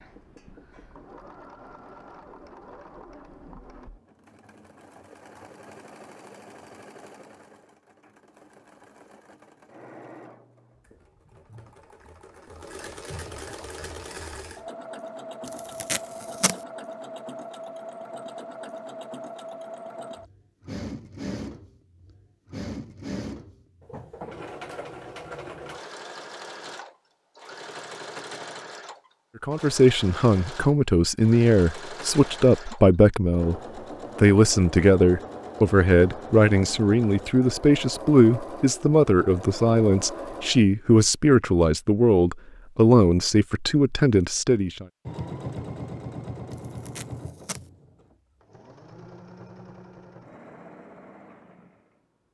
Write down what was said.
Their conversation hung comatose in the air, switched up by Bechamel. They listened together. Overhead, riding serenely through the spacious blue, is the mother of the silence, she who has spiritualized the world, alone save for two attendant steady shine.